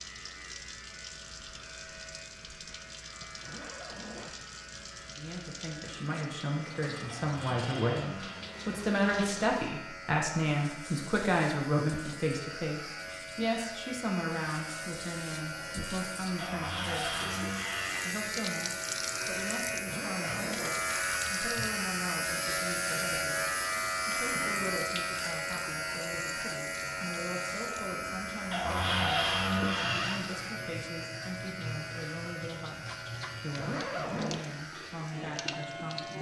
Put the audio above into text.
began to think that she might have shown Kurt in some wiser way. "What's the matter with Steffi?" asked Nan, whose quick eyes were roving from face to face. "Yes, she's somewhere around," returned Nan, with most unreturning courtesy. "I hope so, Nan. But we must get strong and hopeful, and put a little more knowledge into the things ahead of us. We should do a little to make the child happy, for it is a pity, and the world so full of sunshine and bright light, and distant faces, empty hands, or lonely little hearts." "You will?" returned Nan, falling back in her strong